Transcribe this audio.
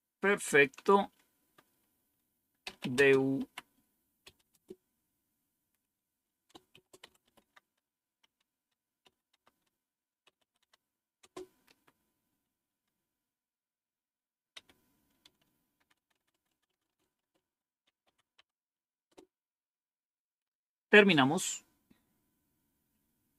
Perfecto. DU. Terminamos.